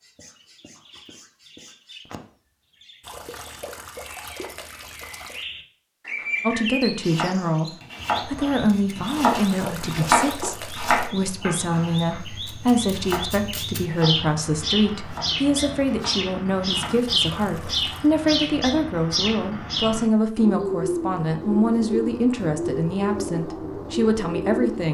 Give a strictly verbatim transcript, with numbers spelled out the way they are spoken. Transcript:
Altogether too general. But there are only five, and there ought to be six, whispered Salamina, as if she expected to be heard across the street. He is afraid that she won't know his gift is a harp, and afraid that the other girls will. Glossing of a female correspondent when one is really interested in the absent. She would tell me everything.